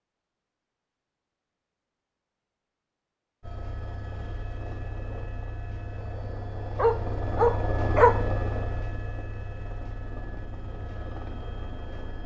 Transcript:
(no speech)